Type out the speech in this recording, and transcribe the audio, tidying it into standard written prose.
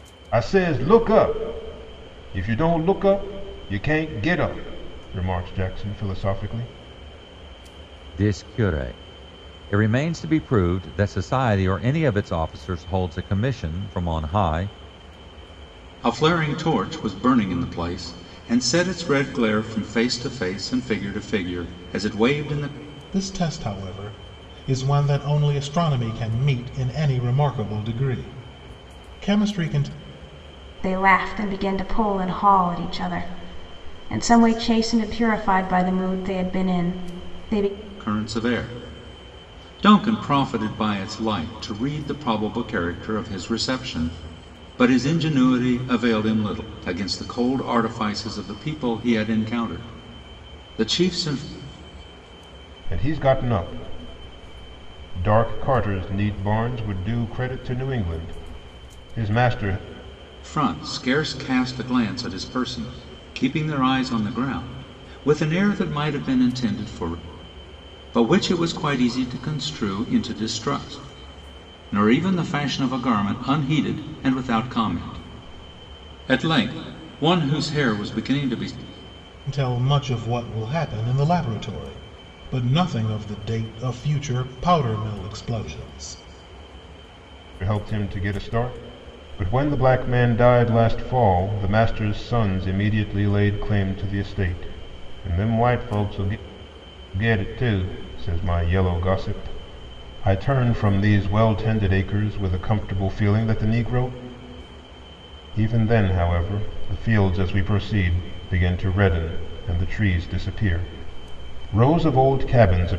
I says look up. If you don't look up, you can't get up, remarks Jackson philosophically. Dis cure. It remains to be proved that society or any of its officers holds a commission from on high. A flaring torch was burning in the place, and set its red glare from face to face and figure to figure as it waved in the... This test, however, is one that only astronomy can meet in any remarkable degree. Chemistry can... They laughed and began to pull and haul at each other. In some way chastened and purified by the mood they had been in, they currents of air. Duncan profited by its light to read the probable character of his reception, but his ingenuity availed him little against the cold artifices of the people he had encountered. The chiefs and he's gotten up. Dark Carter's neat barns would do credit to New England. His master front scarce cast a glance at his person, keeping their eyes on the ground, with an air that might have been intended for, but which it was quite easy to construe into distrust, nor even the fashion of a garment unheeded and without comment. At length, one whose hair was beginning to be... Tell much of what will happen in the laboratory, but nothing of the date of future powder mill explosions. It helped him to get a start, but when the black man died last fall, the master's sons immediately laid claim to the estate, and them white folks will get it too, says my yellow gossip. I turn from these well-tended acres with a comfortable feeling that the Negro... Even then, however, the fields as we proceed begin to redden and the trees disappear. Rows of old cabins